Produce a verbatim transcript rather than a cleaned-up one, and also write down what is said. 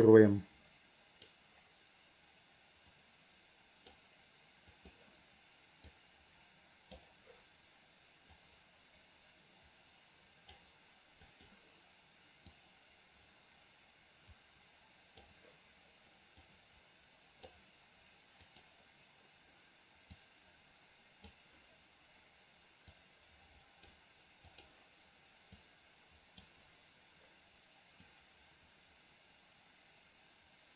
Откроем.